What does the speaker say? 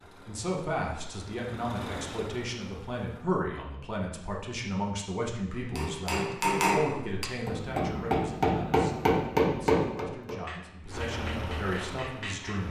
And so fast does the economic exploitation of the planet hurry on the planet's partition amongst the Western peoples that, before he could attain the stature requisite, Western giants in possession of the very stuff of his dreams.